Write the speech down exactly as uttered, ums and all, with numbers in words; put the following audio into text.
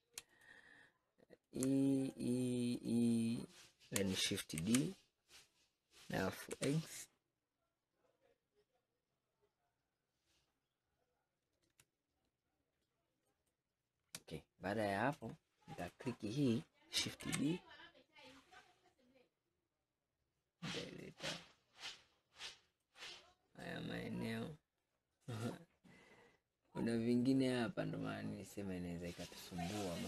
E, E, E, then shift D, now for X, okay. Baada ya hapo nita click hii shift D, delete haya maeneo. Kuna vingine hapa ndo maana nisema inaweza ikatusumbua.